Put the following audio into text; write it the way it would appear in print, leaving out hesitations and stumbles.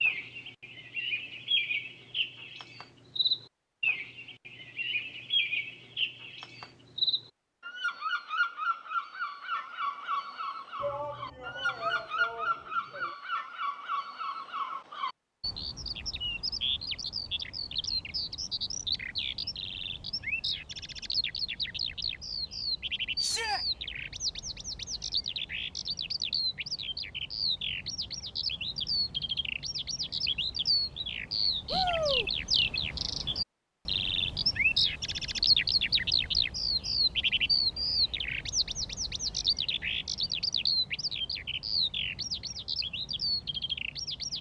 (no speech)